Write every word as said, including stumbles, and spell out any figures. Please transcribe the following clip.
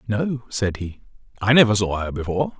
"No," said he. "I never saw her before."